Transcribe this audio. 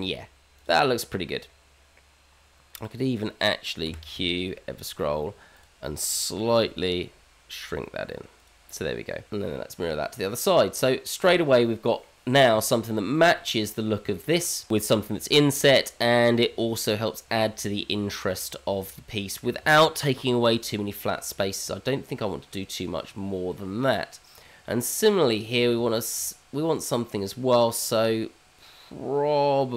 Yeah, that looks pretty good. I could even actually Q Everscroll and slightly shrink that in. So there we go. And then let's mirror that to the other side. So straight away we've got now something that matches the look of this with something that's inset, and it also helps add to the interest of the piece without taking away too many flat spaces. I don't think I want to do too much more than that. And similarly here we want something as well, so probably